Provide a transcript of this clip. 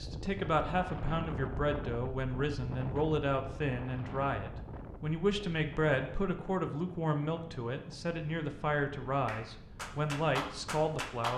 Take about half a pound of your bread dough when risen and roll it out thin and dry it. When you wish to make bread, put a quart of lukewarm milk to it, set it near the fire to rise. When light, scald the flour